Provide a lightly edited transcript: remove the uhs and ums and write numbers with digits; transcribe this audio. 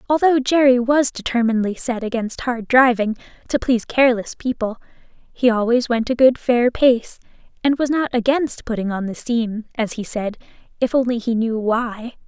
Although Jerry was determinedly set against hard driving to please careless people, he always went a good fair pace, and was not against putting on the steam, as he said, if only he knew why.